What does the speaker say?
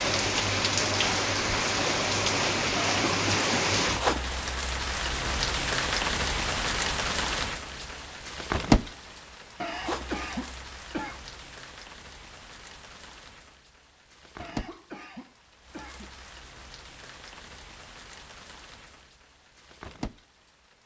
(no speech)